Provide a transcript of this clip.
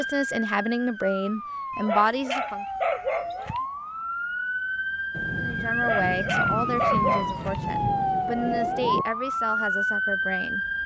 consciousness inhabiting the brain embodies the function in a general way, so all their changes of fortune. But in this state, every cell has a separate brain.